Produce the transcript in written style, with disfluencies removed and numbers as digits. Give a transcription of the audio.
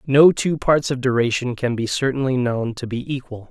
No two parts of duration can be certainly known to be equal.